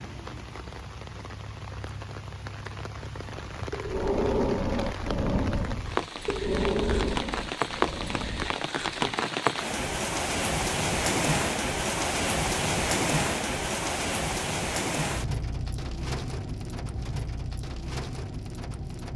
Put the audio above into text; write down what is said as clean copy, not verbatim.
(no speech)